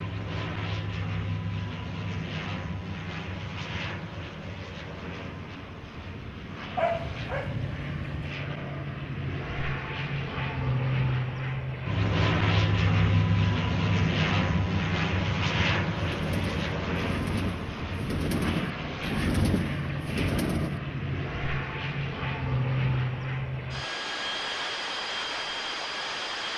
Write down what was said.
(no speech)